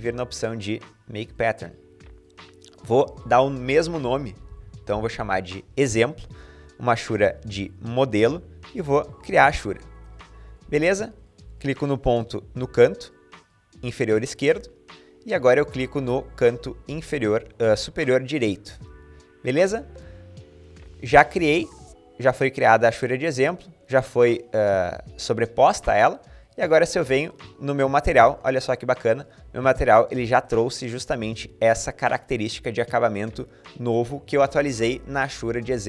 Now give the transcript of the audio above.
vir na opção de Make Pattern. Vou dar o mesmo nome, então vou chamar de exemplo, uma Ashura de modelo e vou criar a Ashura. Beleza? Clico no ponto no canto inferior esquerdo e agora eu clico no canto superior direito. Beleza? Já foi criada a Ashura de exemplo, já foi sobreposta a ela. E agora se eu venho no meu material, olha só que bacana, meu material ele já trouxe justamente essa característica de acabamento novo que eu atualizei na Ashura de exemplo.